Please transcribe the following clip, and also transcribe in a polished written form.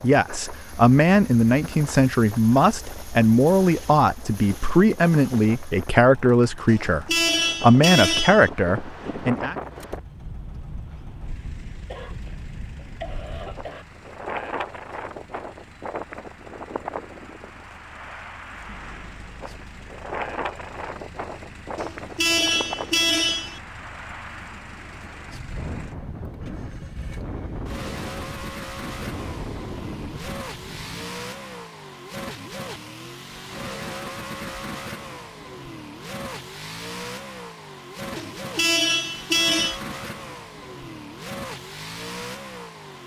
Yes, a man in the 19th century must and morally ought to be preeminently a characterless creature. A man of character, an act.